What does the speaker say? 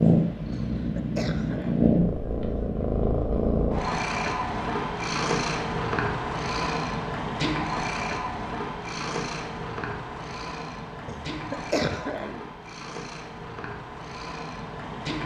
(no speech)